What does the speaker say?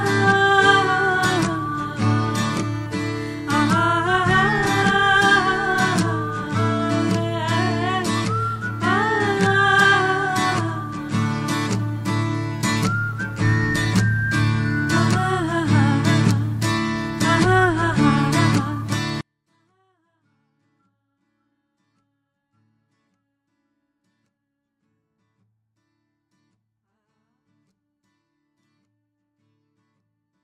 (no speech)